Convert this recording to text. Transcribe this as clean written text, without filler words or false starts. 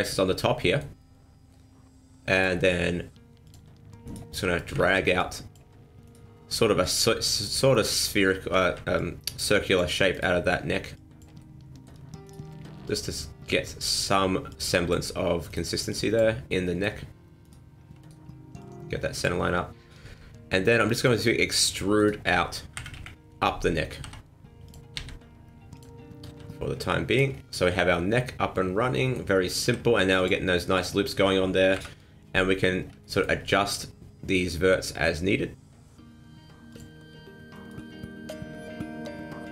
This is on the top here. And then just going to drag out sort of a spherical, circular shape out of that neck. Just to get some semblance of consistency there in the neck. Get that center line up. And then I'm just going to extrude out up the neck for the time being. So we have our neck up and running, very simple, and now we're getting those nice loops going on there, and we can sort of adjust these verts as needed.